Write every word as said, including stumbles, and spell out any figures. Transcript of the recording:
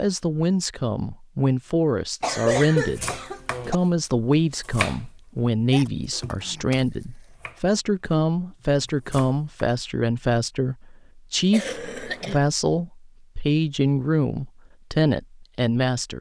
as the winds come when forests are rended. Come as the waves come when navies are stranded. Faster come, faster come, faster and faster. Chief, vassal, page and groom, tenant and master.